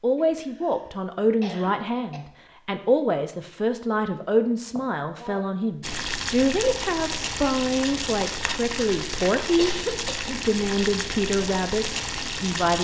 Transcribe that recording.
Always he walked on Odin's right hand, and always the first light of Odin's smile fell on him. Do they have spines like prickly porkies? demanded Peter Rabbit, inviting